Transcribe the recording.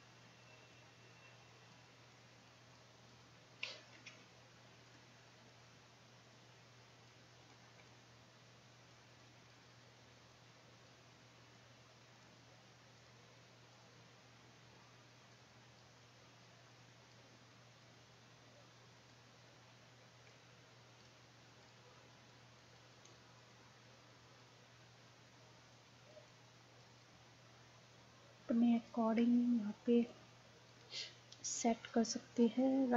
अपने अकॉर्डिंग यहाँ पे सेट कर सकते हैं।